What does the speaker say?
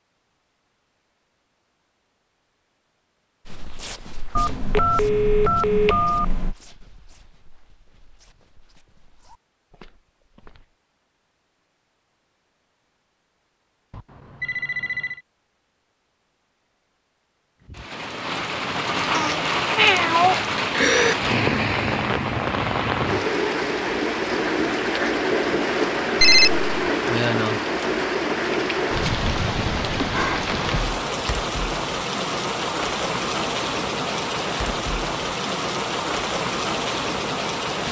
Ayan o.